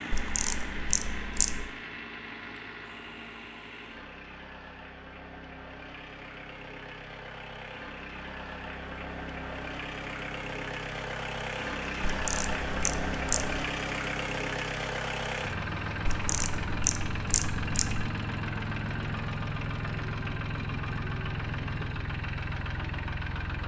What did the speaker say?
(no speech)